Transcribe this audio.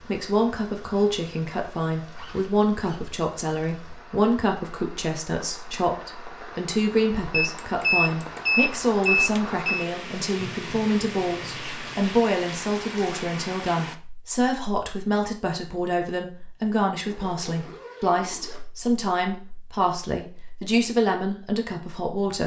Mix 1 cup of cold chicken cut fine with 1 cup of chopped celery, 1 cup of cooked chestnuts, chopped, and 2 green peppers cut fine. Mix all with some cracker meal until you can form into balls, and boil in salted water until done. Serve hot with melted butter poured over them, and garnish with parsley. Sliced, some thyme, parsley, the juice of a lemon, and a cup of hot water.